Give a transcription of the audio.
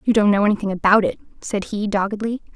"You don't know anything about it," said he doggedly.